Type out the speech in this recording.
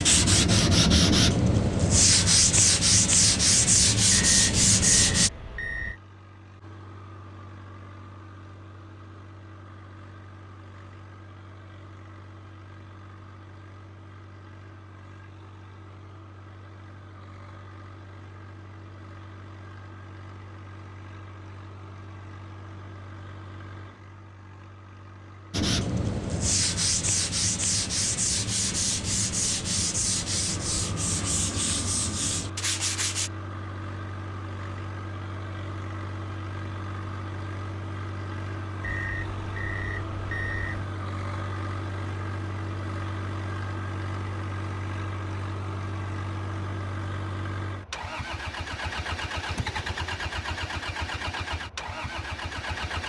(no speech)